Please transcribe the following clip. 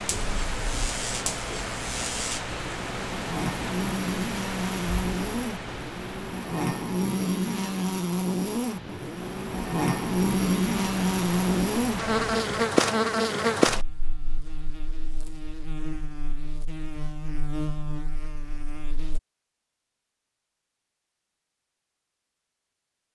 (no speech)